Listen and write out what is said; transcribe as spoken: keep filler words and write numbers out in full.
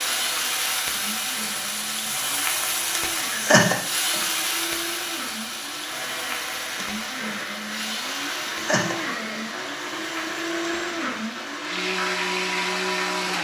(no speech)